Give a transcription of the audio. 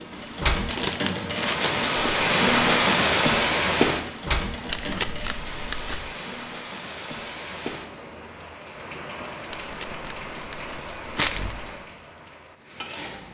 (no speech)